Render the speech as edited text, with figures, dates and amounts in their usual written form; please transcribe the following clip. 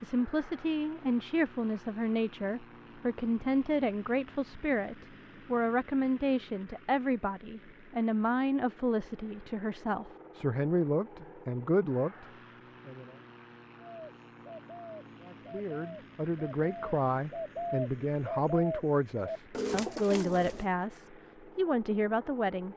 The simplicity and cheerfulness of her nature, her contented and grateful spirit, were a recommendation to everybody and a mine of felicity to herself. Sir Henry looked, and Good looked, and Blackbeard uttered a great cry and began hobbling towards us. Willing to let it pass. You want to hear about the wedding.